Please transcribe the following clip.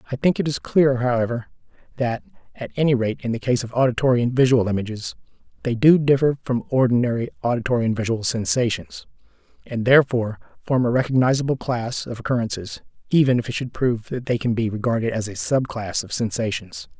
I think it is clear, however, that, at any rate in the case of auditory and visual images, they do differ from ordinary auditory and visual sensations, and therefore form a recognizable class of occurrences, even if it should prove that they can be regarded as a subclass of sensations.